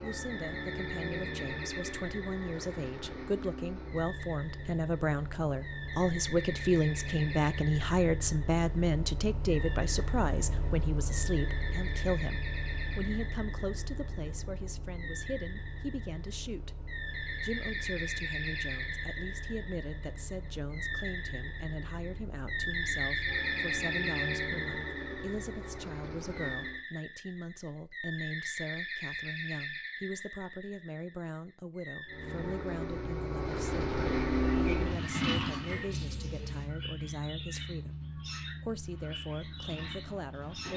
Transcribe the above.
Lucinda, the companion of James, was 21 years of age, good-looking, well-formed, and of a brown color. All his wicked feelings came back, and he hired some bad men to take David by surprise when he was asleep and kill him. When he had come close to the place where his friend was hidden, he began to shoot. Jim owed service to Henry Jones. At least he admitted that said Jones claimed him and had hired him out to himself for $7 per month. Elizabeth's child was a girl, 19 months old, and named Sarah Catherine Young. He was the property of Mary Brown, a widow, firmly grounded in the love of slavery, believing that a slave had no business to get tired or desire his freedom. Horsey, therefore, claimed the collateral,